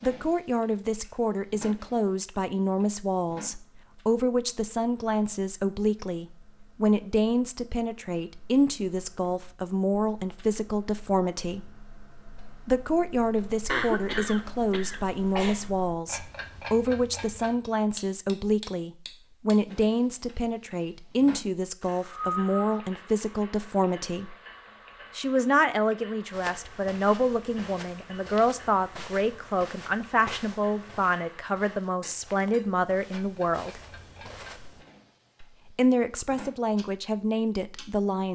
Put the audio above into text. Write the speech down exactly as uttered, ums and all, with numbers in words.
The courtyard of this quarter is enclosed by enormous walls, over which the sun glances obliquely, when it deigns to penetrate into this gulf of moral and physical deformity. The courtyard of this quarter is enclosed by enormous walls, over which the sun glances obliquely, when it deigns to penetrate into this gulf of moral and physical deformity. She was not elegantly dressed, but a noble-looking woman, and the girls thought the gray cloak and unfashionable bonnet covered the most splendid mother in the world. In their expressive language have named it the Lion